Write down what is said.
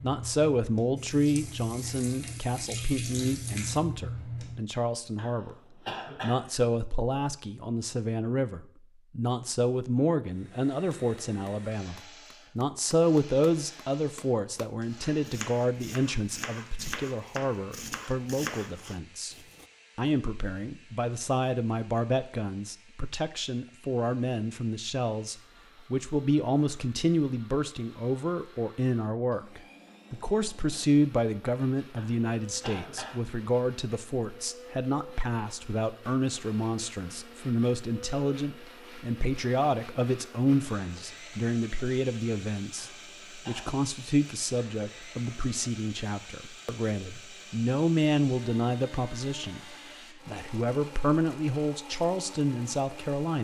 Not so with Moultrie, Johnson, Castle Pinckney, and Sumter in Charleston Harbor. Not so with Pulaski on the Savannah River. Not so with Morgan and other forts in Alabama. Not so with those other forts that were intended to guard the entrance of a particular harbor for local defense. I am preparing, by the side of my barbette guns, protection for our men from the shells which will be almost continually bursting over or in our work. The course pursued by the government of the United States with regard to the forts had not passed without earnest remonstrance from the most intelligent and patriotic of its own friends during the period of the events which constitute the subject of the preceding chapter. Granted, no man will deny the proposition that whoever permanently holds Charleston in South Carolina